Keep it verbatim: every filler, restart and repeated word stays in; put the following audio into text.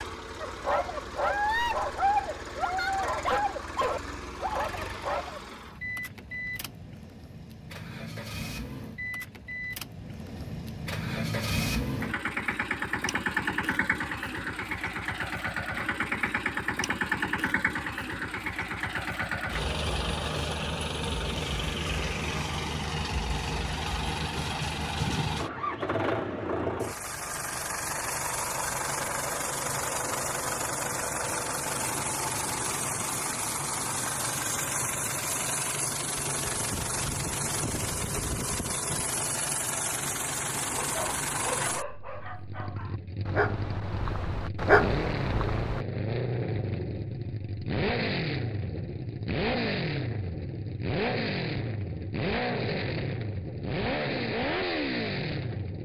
(no speech)